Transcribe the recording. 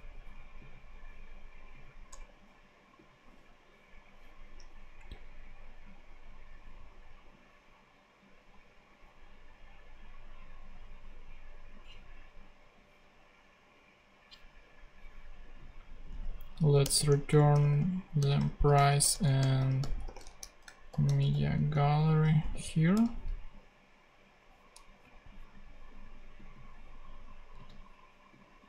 Let's return the price and media gallery here.